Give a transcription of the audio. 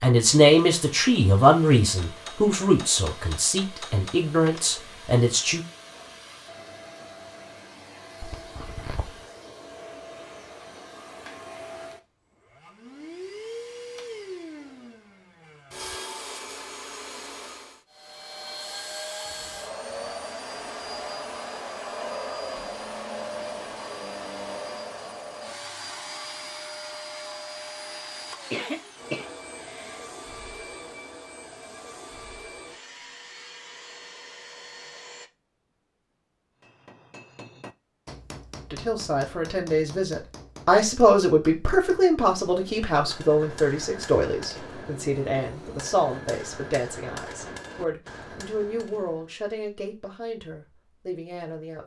and its name is the tree of unreason, whose roots are conceit and ignorance, and its Hillside for a 10-day visit. I suppose it would be perfectly impossible to keep house with only 36 doilies, conceded Anne, with a solemn face with dancing eyes. Into a new world, shutting a gate behind her, leaving Anne on the outside.